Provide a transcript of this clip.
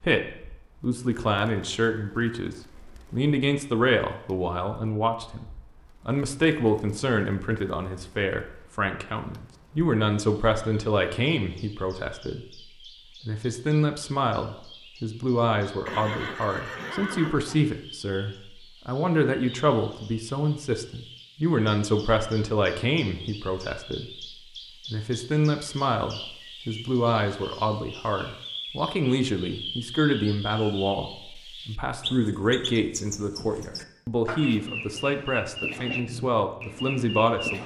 Pitt, loosely clad in shirt and breeches, leaned against the rail the while and watched him, unmistakable concern imprinted on his fair, frank countenance. "You were none so pressed until I came," he protested, and if his thin lips smiled, his blue eyes were oddly hard. "Since you perceive it, sir, I wonder that you trouble to be so insistent." "You were none so pressed until I came," he protested, and if his thin lips smiled, his blue eyes were oddly hard. Walking leisurely, he skirted the embattled wall and passed through the great gates into the courtyard. The heave of the slight breast that faintly swelled the flimsy bodice of